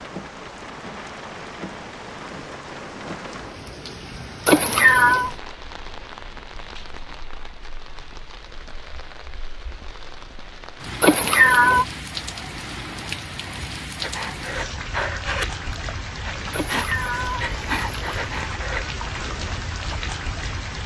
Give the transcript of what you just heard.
(no speech)